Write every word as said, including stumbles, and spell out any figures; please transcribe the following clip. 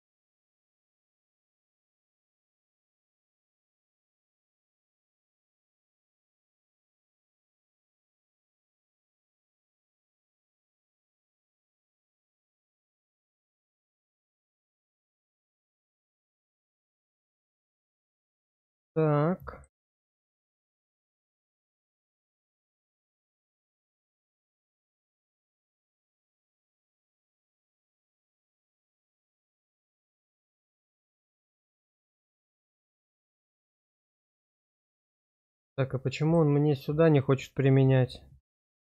Так. Так, а почему он мне сюда не хочет применять?